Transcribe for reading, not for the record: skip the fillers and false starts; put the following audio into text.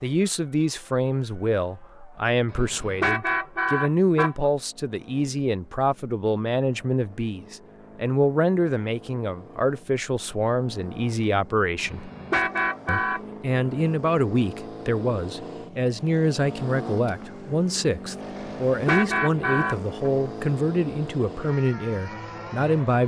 The use of these frames will, I am persuaded, give a new impulse to the easy and profitable management of bees, and will render the making of artificial swarms an easy operation. And in about a week, there was, as near as I can recollect, 1/6, or at least 1/8 of the whole converted into a permanent air, not imbibed